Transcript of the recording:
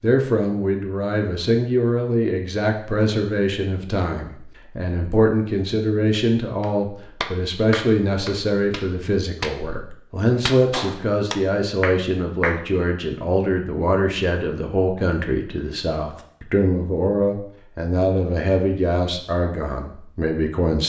Therefrom, we derive a singularly exact preservation of time, an important consideration to all, but especially necessary for the physical work. Landslips have caused the isolation of Lake George and altered the watershed of the whole country to the south. The term of aura and that of a heavy gas argon may be coincident.